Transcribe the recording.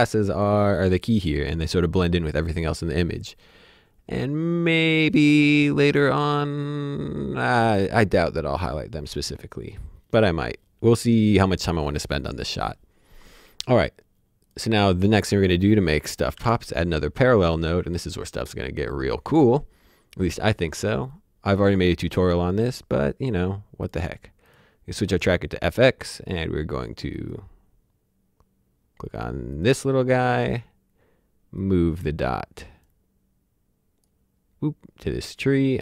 glasses are the key here, and they sort of blend in with everything else in the image. And maybe later on, I doubt that I'll highlight them specifically, but I might. We'll see how much time I want to spend on this shot. All right, so now the next thing we're going to do to make stuff pop is add another parallel node, and this is where stuff's going to get real cool. At least I think so. I've already made a tutorial on this, but you know, what the heck. We switch our tracker to FX, and we're going to click on this little guy, move the dot to this tree.